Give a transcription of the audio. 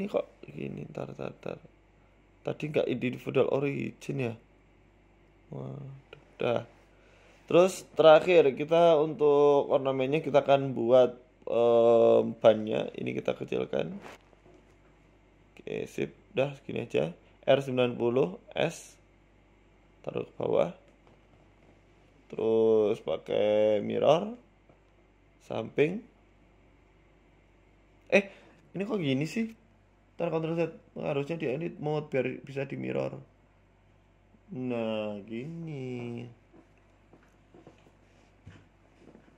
Ini kok gini, ntar. Tadi nggak individual origin ya. Waduh, dah. Terus terakhir kita untuk ornamennya kita akan buat bannya. Ini kita kecilkan. Oke, sip. Dah segini aja. R90 S taruh ke bawah. Terus pakai mirror samping. Ini kok gini sih? Ntar Ctrl Z, harusnya di edit mode biar bisa di mirror. Nah, gini.